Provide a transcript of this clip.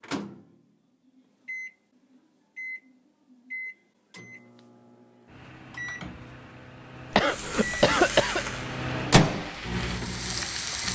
(no speech)